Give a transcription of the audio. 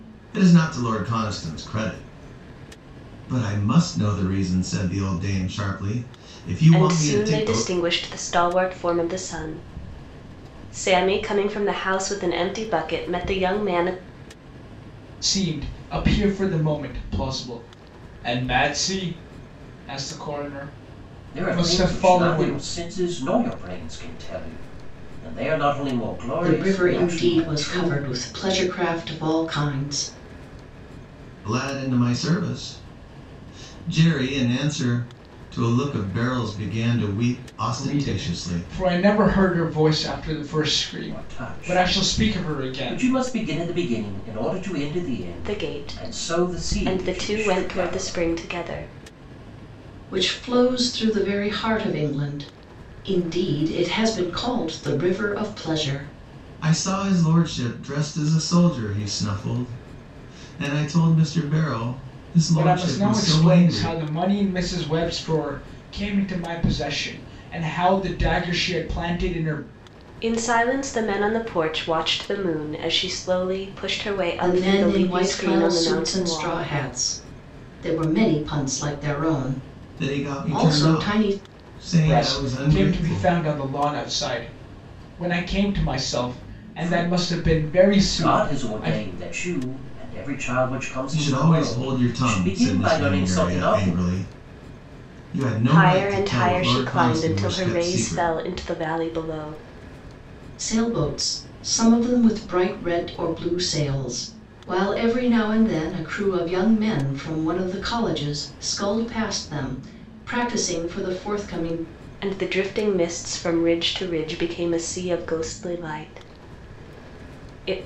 It is not to Lord Coniston's credit. But I must know the reason, said the old dame sharply. If you want me to take... And soon they distinguished the stalwart form of the son. Sammy, coming from the house with an empty bucket, met the young man... Seemed, up here for the moment, plausible. And Madsy? Asked the coroner. There are things which neither your senses nor your brains can tell you. And they are not only more glorious... The river indeed was covered with pleasure craft of all kinds. Glad into my service. Jerry, in answer to a look of Beryls, began to weep ostentatiously. For I never heard her voice after the first scream, but I shall speak of her again. But you must begin at the beginning in order to end at the end. The gate. And sow the seed. And the two went toward the spring together. Which flows through the very heart of England. Indeed, it has been called the River of Pleasure. I saw his lordship dressed as a soldier, he snuffled. And I told Mr. Beryl his lordship was so angry. But I must now explain how the money in Mrs. Webb's drawer came into my possession, and how the dagger she had planted in her... In silence, the men on the porch watched the moon as she slowly pushed her way up through the leafy screen on the mountain wall. Straw hats. There were many punts like their own. Then he got me also tiny... Saying I was came to be found on the lawn outside. When I came to myself, and that must have been very soon... God has ordained that you... Every child which comes you should always hold your tongue, said Miss Vandaria angrily. You had no higher right to and higher she climbed until her rays fell into the valley below. Sailboats, some of them with bright red or blue sails, while every now and then a crew of young men from one of the colleges sculled past them, practicing for the forthcoming... And the drifting mists from ridge to ridge became a sea of ghostly light.